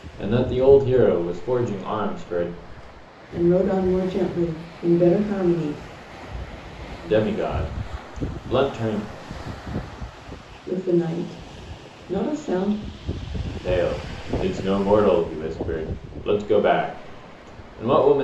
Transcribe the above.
and that the old hero was forging arms for it, and rode on more gently, in better harmony. Demigod. Blunt turned with the night. Not a sound. Hail. It's no mortal, he whispered. Let's go back. And what will